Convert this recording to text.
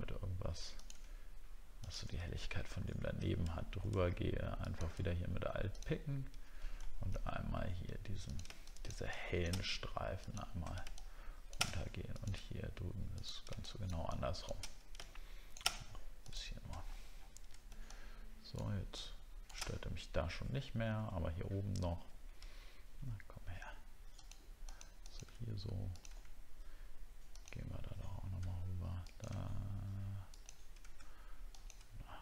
mit irgendwas, was so die Helligkeit von dem daneben hat, drüber gehe, einfach wieder hier mit Alt picken und einmal hier diese hellen Streifen einmal runtergehen und hier drüben das Ganze genau andersrum. Bis hier mal. So, jetzt stört er mich da schon nicht mehr, aber hier oben noch. Na, komm her. So, hier so. Gehen wir da doch auch nochmal rüber. Da. Na,